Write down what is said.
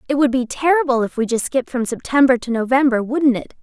It would be terrible if we just skipped from September to November, wouldn't it?